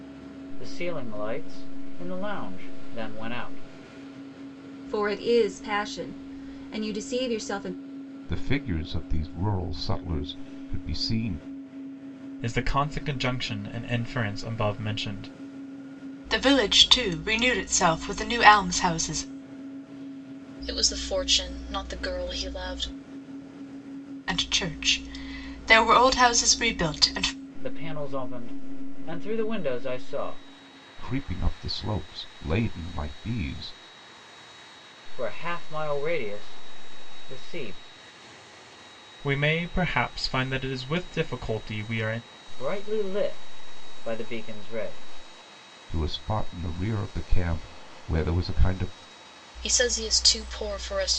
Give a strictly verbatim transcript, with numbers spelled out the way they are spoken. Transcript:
The ceiling lights in the lounge then went out. For it is passion, and you deceive yourself in... The figures of these rural sutlers could be seen. Is the constant conjunction and inference above mentioned. The village, too, renewed itself with the new almshouses. It was the fortune, not the girl he loved. And church. There were old houses rebuilt, and... The panels opened, and through the windows I saw... Creeping up the slopes, laden like bees. For a half-mile radius, the sea. We may, perhaps, find that it is with difficulty we are in... brightly lit by the beacon's ray. To a spot in the rear of the camp, where there was a kind of... He says he is too poor for us